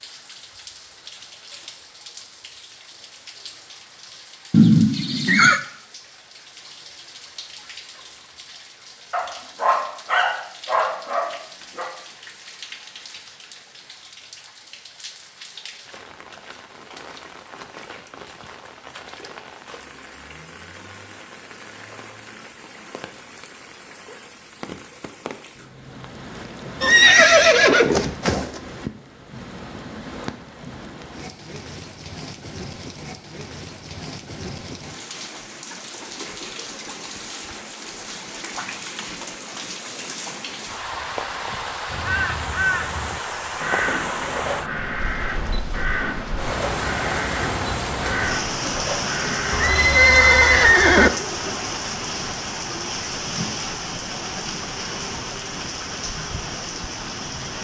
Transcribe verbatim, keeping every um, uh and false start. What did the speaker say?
(no speech)